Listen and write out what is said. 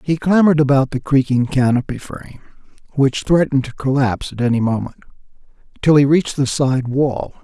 He clamored about the creaking canopy frame, which threatened to collapse at any moment, till he reached the side wall